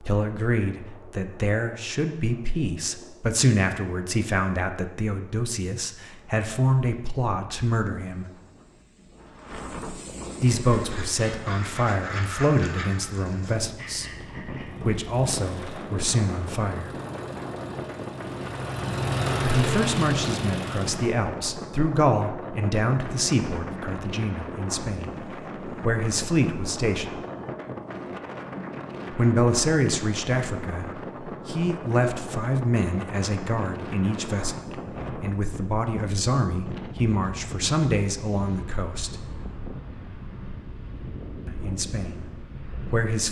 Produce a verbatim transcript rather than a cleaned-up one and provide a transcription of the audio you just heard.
Hill agreed that there should be peace, but soon afterwards he found out that Theodosius had formed a plot to murder him. These boats were set on fire and floated against the Roman vessels, which also were soon on fire. He first marched his men across the Alps, through Gaul, and down to the seaport of Carthagena in Spain, where his fleet was stationed. When Belisarius reached Africa, he left five men as a guard in each vessel, and with the body of his army, he marched for some days along the coast in Spain, where his